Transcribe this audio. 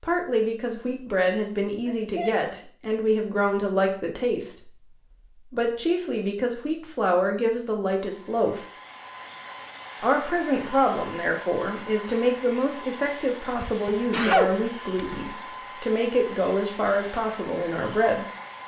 partly because wheat bread has been easy to get and we have grown to like the taste, but chiefly because wheat flour gives the lightest loaf. Our present problem, therefore, is to make the most effective possible use of our wheat gluten, to make it go as far as possible in our breads.